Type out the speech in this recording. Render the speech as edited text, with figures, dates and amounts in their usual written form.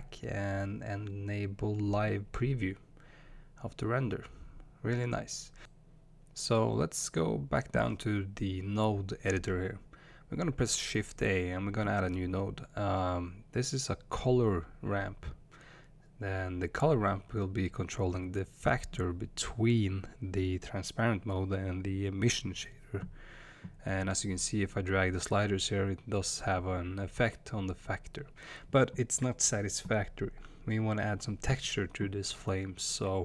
and enable live preview of the render. Really nice. So let's go back down to the node editor here. We're going to press Shift A and we're going to add a new node. This is a color ramp. Then the color ramp will be controlling the factor between the transparent mode and the emission shader. And as you can see, if I drag the sliders here, it does have an effect on the factor. But it's not satisfactory. We want to add some texture to this flame, so